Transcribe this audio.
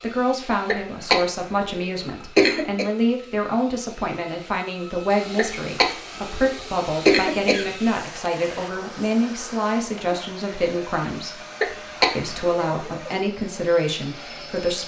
The girls found him a source of much amusement, and relieved their own disappointment at finding the Wegg mystery a pert bubble by getting McNutt excited over many sly suggestions of hidden crimes. Gives too little of any consideration for the